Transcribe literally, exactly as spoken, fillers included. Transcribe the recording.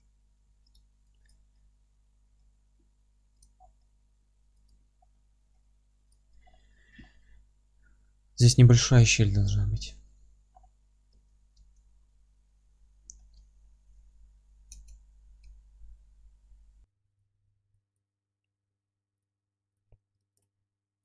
Здесь небольшая щель должна быть.